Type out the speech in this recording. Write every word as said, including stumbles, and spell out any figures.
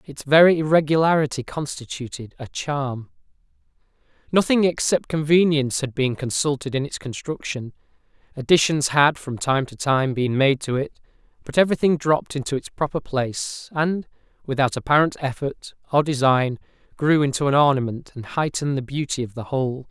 Its very irregularity constituted a charm. Nothing except convenience had been consulted in its construction. Additions had, from time to time, been made to it, but everything dropped into its proper place, and, without apparent effort or design, grew into an ornament and heightened the beauty of the whole.